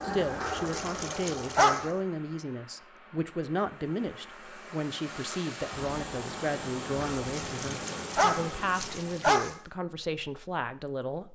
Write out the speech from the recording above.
Still, she was haunted daily by a growing uneasiness, which was not diminished when she perceived that Veronica was gradually drawing away from her. Having passed in review, the conversation flagged a little